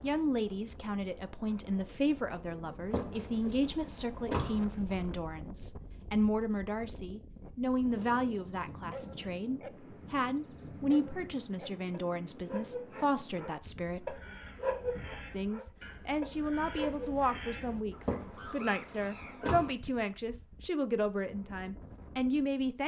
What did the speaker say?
Young ladies counted it a point in the favor of their lovers if the engagement circlet came from Van Doren's, and Mortimer Darcy, knowing the value of that class of trade, had, when he purchased Mr. Van Doren's business, fostered that spirit. Things, and she will not be able to walk for some weeks. Good night, sir. Don't be too anxious. She will get over it in time. And you may be thankful